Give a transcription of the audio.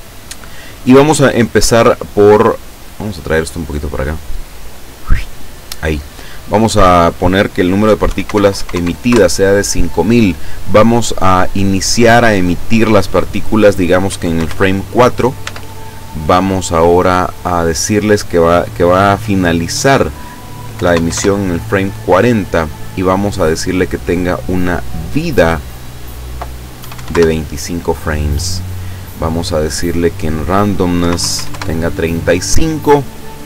Y vamos a empezar por... Vamos a traer esto un poquito para acá. Ahí. Vamos a poner que el número de partículas emitidas sea de 5000. Vamos a iniciar a emitir las partículas, digamos que en el frame 4. Vamos ahora a decirles que va a finalizar la emisión en el frame 40. Y vamos a decirle que tenga una vida de 25 frames. Vamos a decirle que en randomness tenga 35.